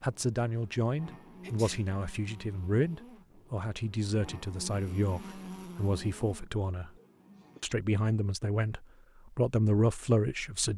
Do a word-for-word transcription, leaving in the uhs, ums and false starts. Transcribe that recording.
Had Sir Daniel joined, and was he now a fugitive and ruined? Or had he deserted to the side of York, and was he forfeit to honour? Straight behind them as they went, brought them the rough flourish of Sir